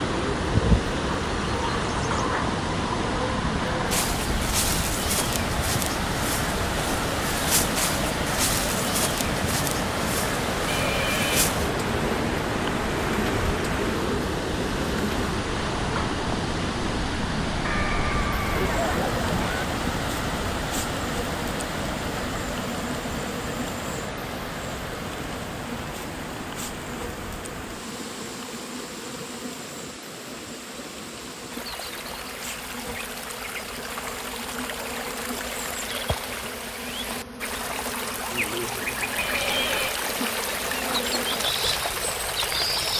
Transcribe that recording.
(no speech)